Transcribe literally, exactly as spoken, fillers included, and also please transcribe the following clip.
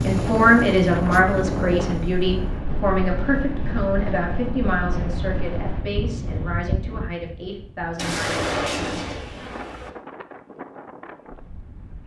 In form, it is of marvelous grace and beauty, forming a perfect cone about fifty miles in circuit at base and rising to a height of eight thousand nine hundred feet.